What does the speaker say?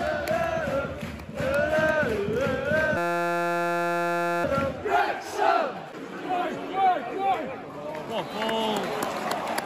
(no speech)